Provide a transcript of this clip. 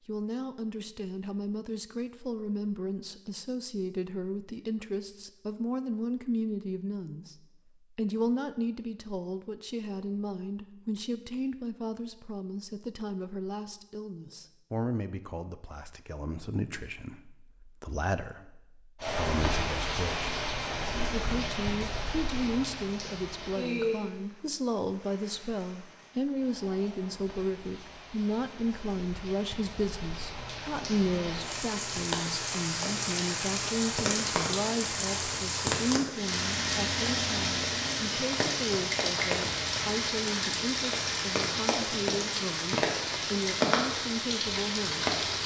You will now understand how my mother's grateful remembrance associated her with the interests of more than one community of nuns, and you will not need to be told what she had in mind when she obtained my father's promise at the time of her last illness. The former may be called the plastic elements of nutrition, the latter elements of exploration. The cartoon, true to the instinct of its blood inclined, was lulled by the spell. Henry was lank and soporific, and not inclined to rush his business. Cotton mills, factories, and beef manufacturing plants would rise up as the in-corner after the time, in case of the worst I heard, I shall leave the interests of your contemplated home in your honest and capable hands.